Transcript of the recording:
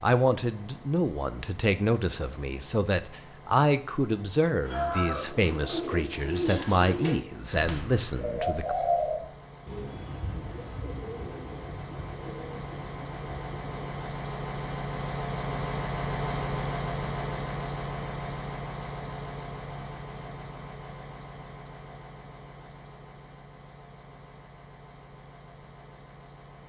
I wanted no one to take notice of me, so that I could observe these famous creatures at my ease and listen to the